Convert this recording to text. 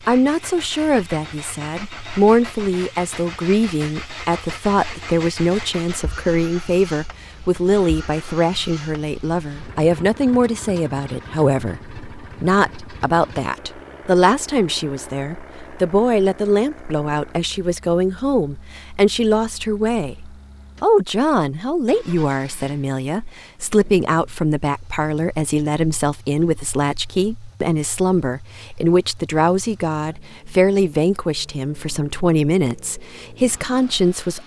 "I'm not so sure of that," he said, mournfully, as though grieving at the thought that there was no chance of currying favor with Lily by thrashing her late lover. "I have nothing more to say about it, however. Not about that. The last time she was there, the boy let the lamp blow out as she was going home, and she lost her way." "Oh, John, how late you are," said Amelia, slipping out from the back parlor as he let himself in with his latchkey, and his slumber, in which the drowsy god fairly vanquished him for some 20 minutes. His conscience was